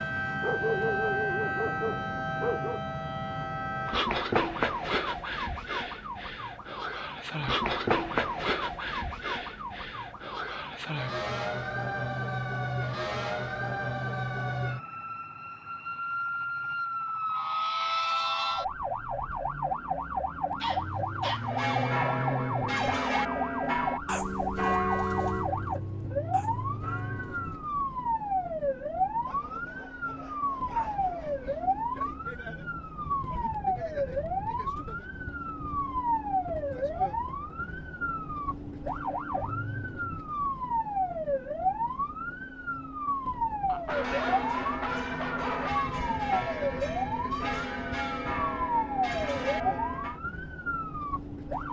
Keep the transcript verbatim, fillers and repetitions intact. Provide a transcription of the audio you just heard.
(no speech)